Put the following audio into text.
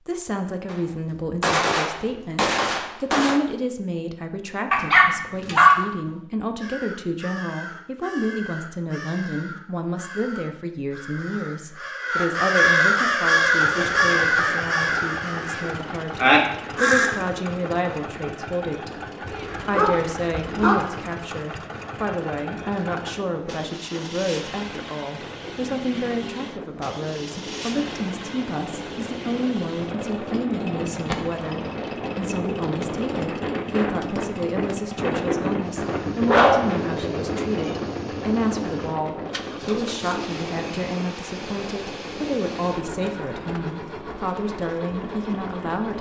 This sounds like a reasonable and sensible statement, but the moment it is made, I retract it as quite misleading and altogether too general. If one really wants to know London, one must live there for years and years. It is other and different qualities which correlate personality and its nerve heart, for those stodgy, reliable traits hold it. I dare say, when it is captured. By the way, I am not sure but I should choose Rose after all. There's something very attractive about Rose. A Lipton's tea bus is the only one we can see plainly in this sort of weather, and so we always take it. He thought principally of Mrs. Churchill's illness, and wanted to know how she was treated. And as for the ball, it is shocking to have dear Emma disappointed, for they would all be safer at home. Father's darling, he cannot allow her to